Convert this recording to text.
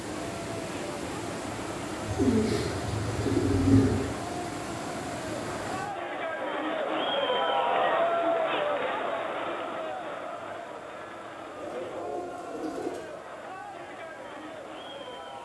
(no speech)